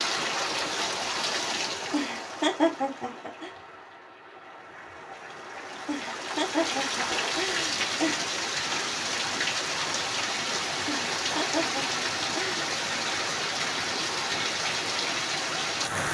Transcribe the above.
(no speech)